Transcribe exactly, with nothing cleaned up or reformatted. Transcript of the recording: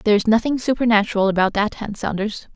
There's nothing supernatural about that, Hans Saunders.